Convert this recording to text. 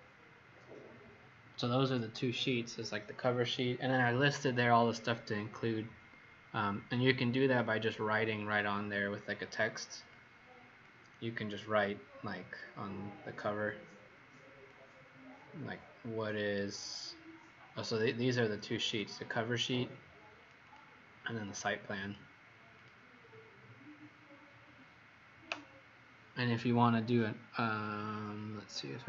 So those are the two sheets. It's like the cover sheet, and then I listed there all the stuff to include, and you can do that by just writing right on there with like a text. You can just write like on the cover, like what is, oh, so these are the two sheets, the cover sheet and then the site plan. And if you want to do it, let's see if